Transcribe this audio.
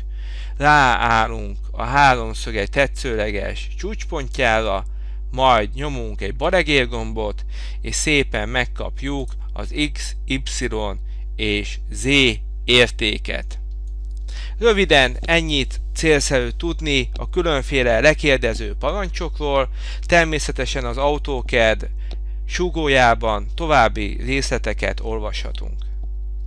Ráállunk a háromszög egy tetszőleges csúcspontjára, majd nyomunk egy baregérgombot, és szépen megkapjuk az X, Y és Z értéket. Röviden ennyit célszerű tudni a különféle lekérdező parancsokról, természetesen az AutoCAD súgójában további részleteket olvashatunk.